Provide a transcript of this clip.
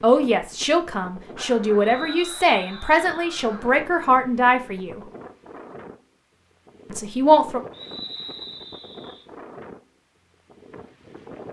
Oh yes, she'll come. She'll do whatever you say, and presently she'll break her heart and die for you. So he won't throw...